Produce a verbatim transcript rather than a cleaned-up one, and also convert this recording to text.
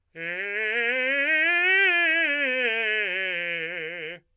(no speech)